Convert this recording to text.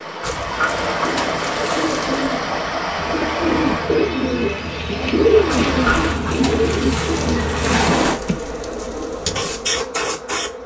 (no speech)